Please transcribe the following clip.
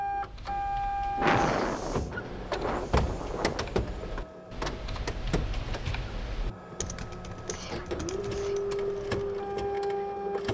(no speech)